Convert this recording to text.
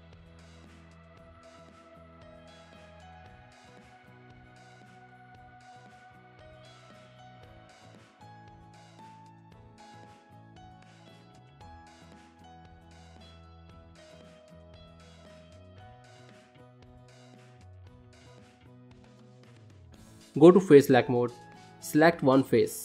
Go to face lock mode. Select one face.